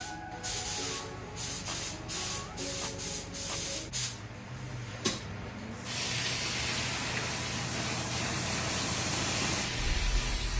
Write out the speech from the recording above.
(no speech)